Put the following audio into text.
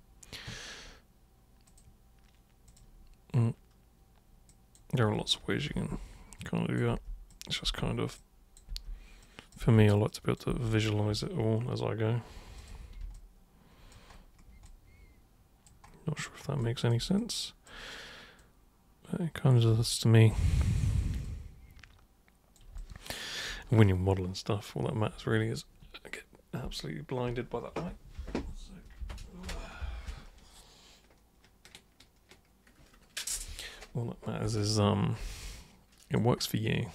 There are lots of ways you can kind of do that. It's just kind of, for me, I like to be able to visualize it all as I go. Not sure if that makes any sense, but it kind of does to me. When you're modelling stuff, all that matters really is I get absolutely blinded by that light. All that matters is it works for you.